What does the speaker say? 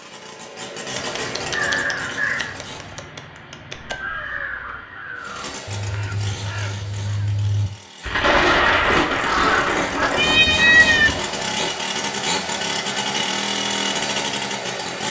(no speech)